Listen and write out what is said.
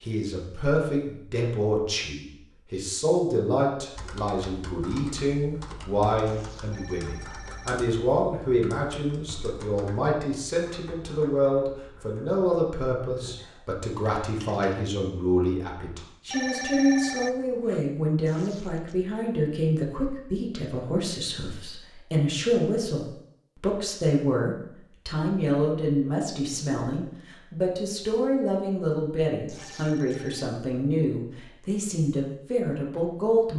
He is a perfect debauchee. His sole delight lies in good eating, wine and women, and is one who imagines that the Almighty sent him into the world for no other purpose but to gratify his unruly appetite. She was turning slowly away when down the pike behind her came the quick beat of a horse's hoofs and a shrill whistle. Books they were, time-yellowed and musty-smelling, but to story-loving little Betty, hungry for something new, they seemed a veritable gold